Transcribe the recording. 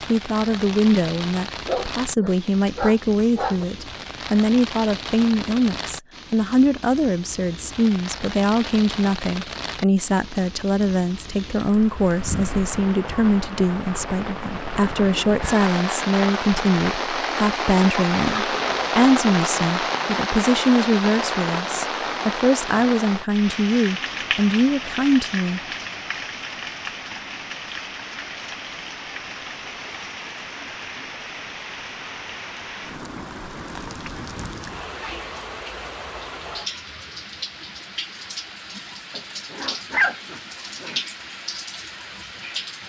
He thought of the window and that possibly he might break away through it, and then he thought of feigning illness, and 100 other absurd schemes, but they all came to nothing, and he sat there to let events take their own course as they seemed determined to do in spite of him. After a short silence, Mary continued, half banteringly, "Answer me, sir, for the position is reversed with us. At first I was unkind to you, and you were kind to me.